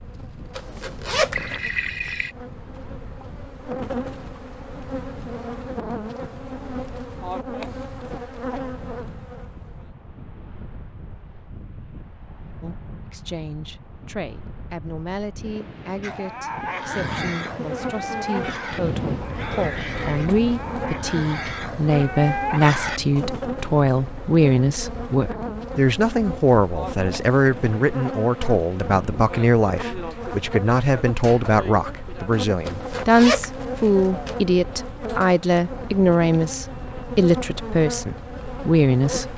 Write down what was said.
Exchange, trade, abnormality, aggregate, exception, monstrosity, total, halt, ennui, fatigue, labor, lassitude, toil, weariness, work. There's nothing horrible that has ever been written or told about the buccaneer life, which could not have been told about Rock, the Brazilian. Dunce, fool, idiot, idler, ignoramus, illiterate person, weariness,